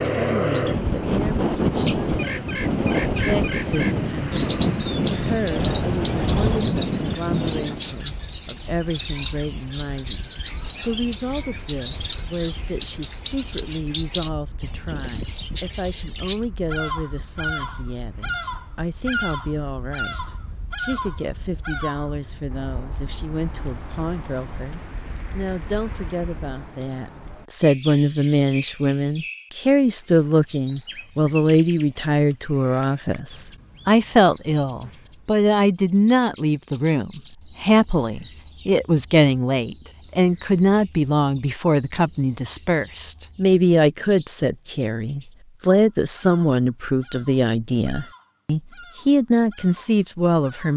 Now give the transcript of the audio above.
Suddenly, the air with which she danced attracted his attention. For her, it was a wonderful conglomeration of everything great and mighty. The result of this was that she secretly resolved to try. If I can only get over the summer, he added, I think I'll be all right. She could get $50 for those if she went to a pawnbroker. Now, don't forget about that, said one of the mannish women. Carrie stood looking while the lady retired to her office. I felt ill, but I did not leave the room. Happily, it was getting late and could not be long before the company dispersed. Maybe I could, said Carrie, glad that someone approved of the idea. He had not conceived well of her